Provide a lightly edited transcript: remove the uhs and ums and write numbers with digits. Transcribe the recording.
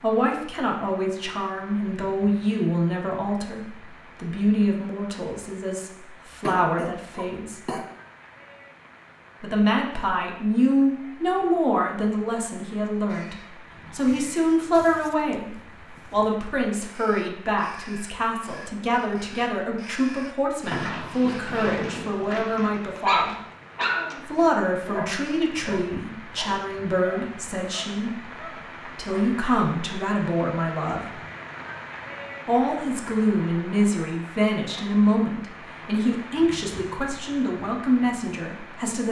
A wife cannot always charm, and though you will never alter, the beauty of mortals is as flower that fades. But the magpie knew no more than the lesson he had learned, so he soon fluttered away, while the prince hurried back to his castle to gather together a troop of horsemen full of courage for whatever might befall. "Flutter from tree to tree, chattering bird," said she, "till you come to Ratibor, my love." All his gloom and misery vanished in a moment, and he anxiously questioned the welcome messenger as to the